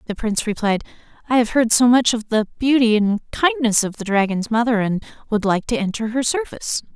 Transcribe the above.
The prince replied, "I have heard so much of the beauty and kindness of the dragon's mother and would like to enter her service."